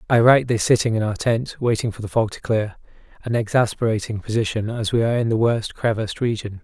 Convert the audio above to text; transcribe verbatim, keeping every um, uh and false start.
I write this sitting in our tent, waiting for the fog to clear, an exasperating position as we are in the worst crevassed region.